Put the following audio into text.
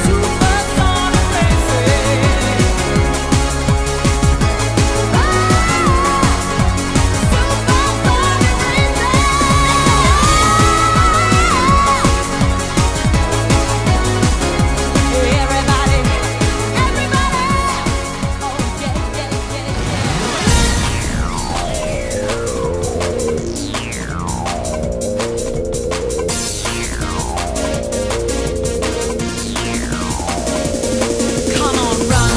(no speech)